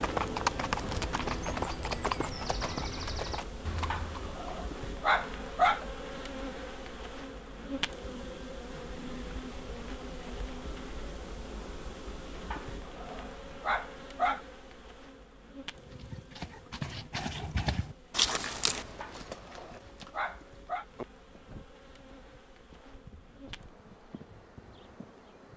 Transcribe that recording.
(no speech)